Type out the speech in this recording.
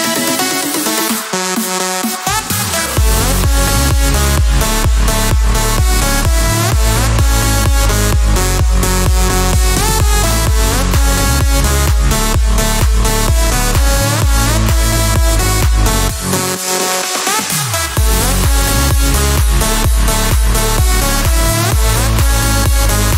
(no speech)